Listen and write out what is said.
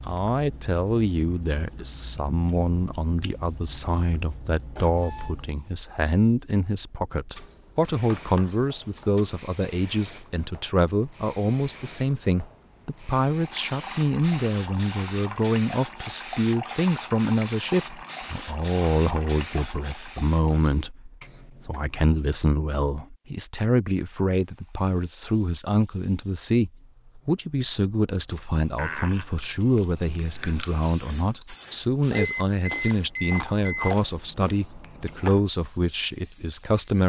I tell you there is someone on the other side of that door putting his hand in his pocket. For to hold converse with those of other ages and to travel are almost the same thing. The pirates shut me in there when they were going off to steal things from another ship. All hold your breath a moment, so I can listen well. He is terribly afraid that the pirates threw his uncle into the sea. Would you be so good as to find out for me for sure whether he has been drowned or not? As soon as I had finished the entire course of study, the close of which it is customary